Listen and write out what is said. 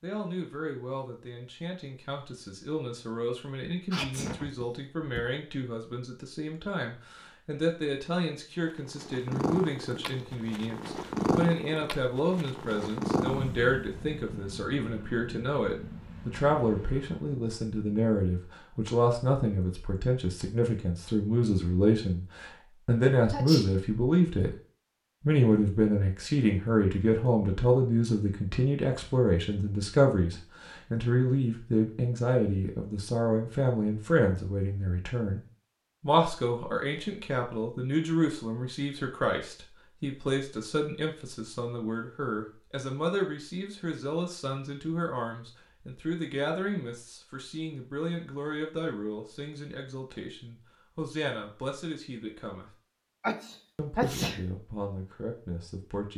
They all knew very well that the enchanting countess's illness arose from an inconvenience resulting from marrying 2 husbands at the same time, and that the Italian's cure consisted in removing such inconvenience. But in Anna Pavlovna's presence, no one dared to think of this, or even appear to know it. The traveler patiently listened to the narrative, which lost nothing of its portentous significance through Musa's relation, and then asked Musa if he believed it. Minnie would have been in an exceeding hurry to get home to tell the news of the continued explorations and discoveries, and to relieve the anxiety of the sorrowing family and friends awaiting their return. Moscow, our ancient capital, the New Jerusalem, receives her Christ. He placed a sudden emphasis on the word her. As a mother receives her zealous sons into her arms, and through the gathering mists, foreseeing the brilliant glory of thy rule, sings in exultation, Hosanna, blessed is he that cometh. Upon the correctness of Portuguese